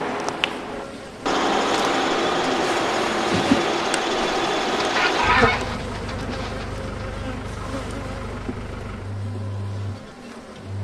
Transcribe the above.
(no speech)